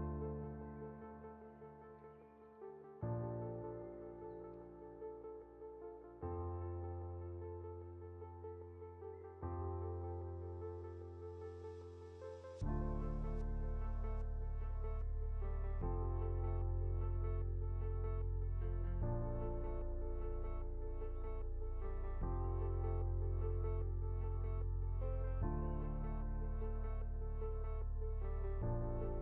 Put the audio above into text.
(no speech)